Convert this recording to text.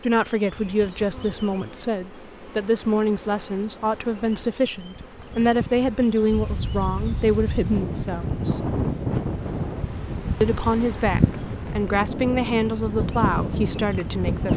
Do not forget what you have just this moment said, that this morning's lessons ought to have been sufficient, and that if they had been doing what was wrong, they would have hidden themselves. He stood upon his back, and grasping the handles of the plow, he started to make the